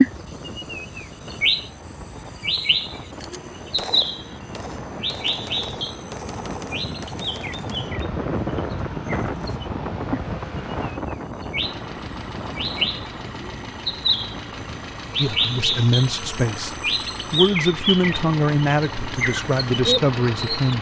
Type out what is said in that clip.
Yet in this immense space, words of human tongue are inadequate to describe the discoveries of him